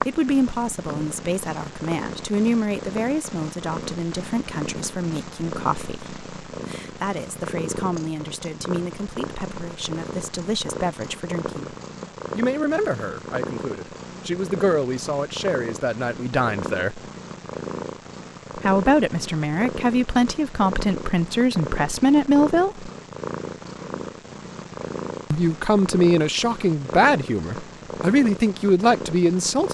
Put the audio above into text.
It would be impossible in the space at our command to enumerate the various modes adopted in different countries for making coffee. That is the phrase commonly understood to mean the complete preparation of this delicious beverage for drinking. You may remember her, I concluded. She was the girl we saw at Sherry's that night we dined there. How about it, Mr. Merrick? Have you plenty of competent printers and pressmen at Millville? You come to me in a shocking bad humor. I really think you would like to be insulted